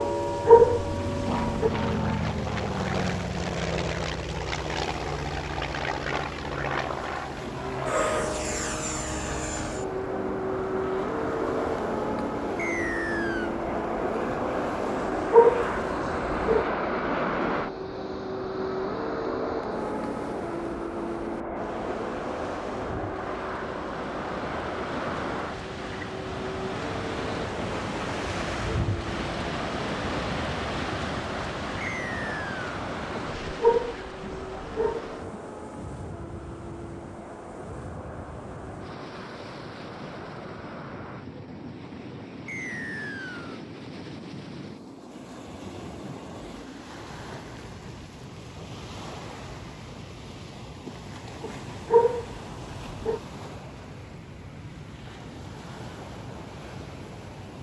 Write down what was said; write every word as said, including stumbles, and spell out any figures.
(no speech)